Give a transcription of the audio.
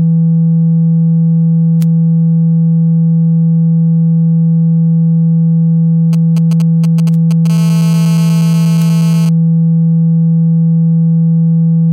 (no speech)